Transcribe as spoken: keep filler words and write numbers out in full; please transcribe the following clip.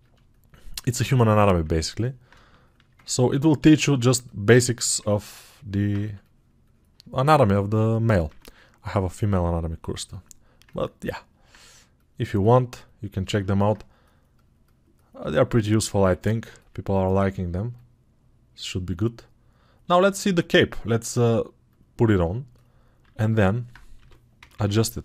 it's a human anatomy basically. So it will teach you just basics of the anatomy of the male. I have a female anatomy course though. But yeah, if you want, you can check them out. Uh, they are pretty useful, I think. People are liking them. Should be good. Now let's see the cape. Let's uh, put it on and then adjust it.